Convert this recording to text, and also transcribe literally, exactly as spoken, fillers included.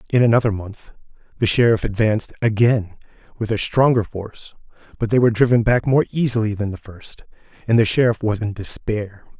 In another month, the sheriff advanced again with a stronger force, but they were driven back more easily than the first, and the sheriff was in despair